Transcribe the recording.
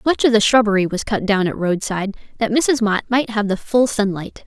Much of the shrubbery was cut down at roadside that Mrs. Mott might have the full sunlight.